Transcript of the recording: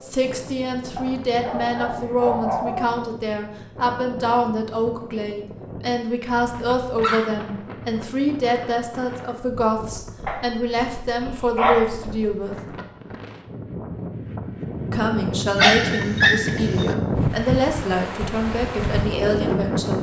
60 and 3 dead men of the Romans we counted there, up and down that oak glade, and we cast earth over them, and 3 dead bastards of the Goths, and we left them for the wolves to deal with. Coming shall make him the speedier, and the less like to turn back if any alien venture